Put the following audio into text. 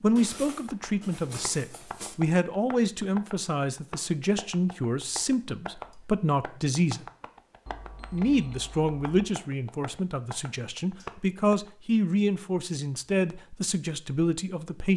When we spoke of the treatment of the sick, we had always to emphasize that the suggestion cures symptoms, but not diseases. Need the strong religious reinforcement of the suggestion because he reinforces instead the suggestibility of the patient.